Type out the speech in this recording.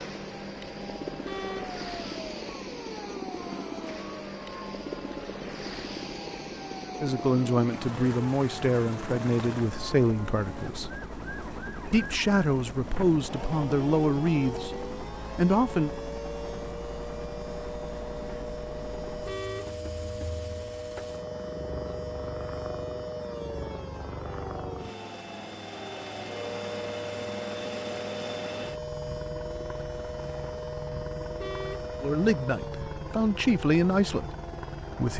Physical enjoyment to breathe a moist air impregnated with saline particles. Deep shadows reposed upon their lower wreaths, and often lignite, found chiefly in Iceland. With